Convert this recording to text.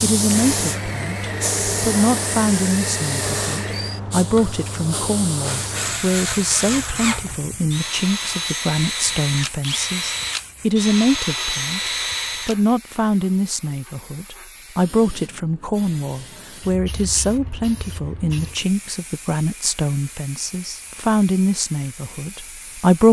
It is a native plant, but not found in this neighbourhood. I brought it from Cornwall, where it is so plentiful in the chinks of the granite stone fences. It is a native plant, but not found in this neighbourhood. I brought it from Cornwall, where it is so plentiful in the chinks of the granite stone fences. Found in this neighbourhood. I brought